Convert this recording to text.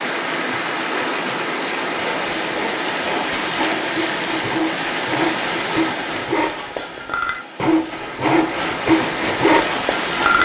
(no speech)